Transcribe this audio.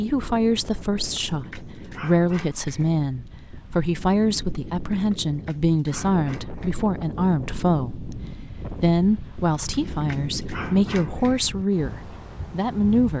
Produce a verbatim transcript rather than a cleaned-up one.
He who fires the first shot rarely hits his man, for he fires with the apprehension of being disarmed before an armed foe. Then, whilst he fires, make your horse rear. That maneuver